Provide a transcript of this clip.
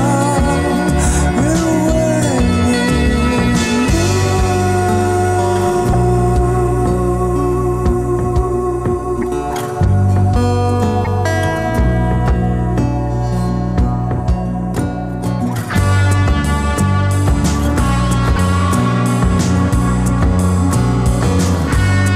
(no speech)